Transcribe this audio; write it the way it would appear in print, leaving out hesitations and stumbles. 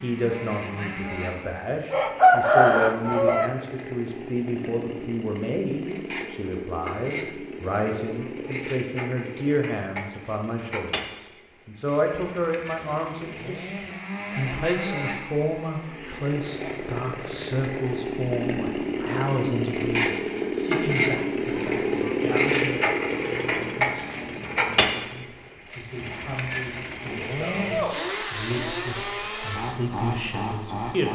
He does not need to be abashed. You so well knew the answer to his plea before the plea were made, she replied, rising and placing her dear hands upon my shoulders. And so I took her in my arms and kissed her. In place of the former close dark circles formed like thousands of bees, sitting back to back, hundreds of listless and sleeping shadows.